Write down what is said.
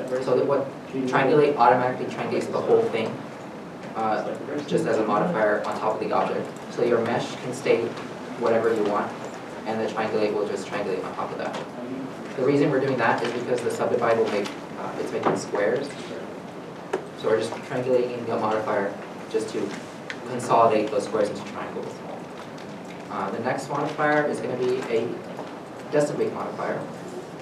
So what triangulate automatically triangulates the whole thing, just as a modifier on top of the object. So your mesh can state whatever you want, and the triangulate will just triangulate on top of that. The reason we're doing that is because the subdivide will make it's making squares. So we're just triangulating the modifier just to consolidate those squares into triangles. The next modifier is going to be a decimate modifier.